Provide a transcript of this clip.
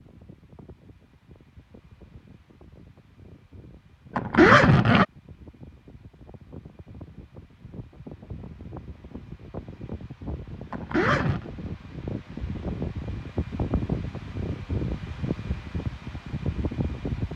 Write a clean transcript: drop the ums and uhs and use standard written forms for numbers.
(no speech)